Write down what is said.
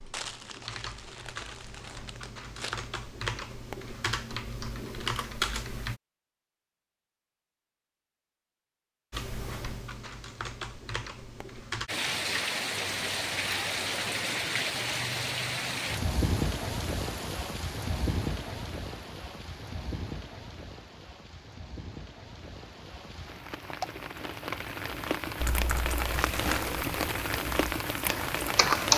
(no speech)